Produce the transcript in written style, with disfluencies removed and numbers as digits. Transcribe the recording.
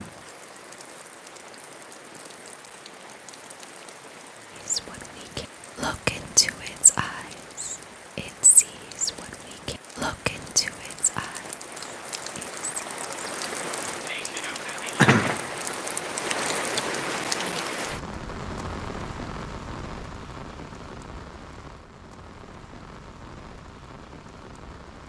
It's what we can look into its eyes. It sees what we can look into its eyes.